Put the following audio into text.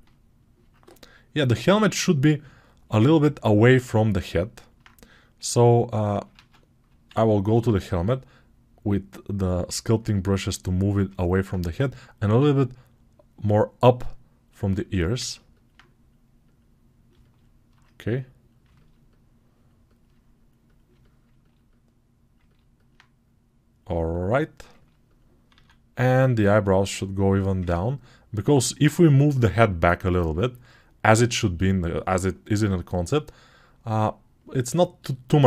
Yeah, the helmet should be a little bit away from the head. So I will go to the helmet with the sculpting brushes to move it away from the head and a little bit more up from the ears. Okay. Alright. And the eyebrows should go even down, because if we move the head back a little bit, as it should be, as it is in the concept, it's not too much